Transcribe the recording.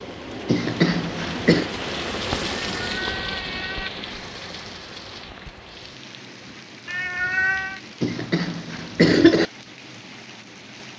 (no speech)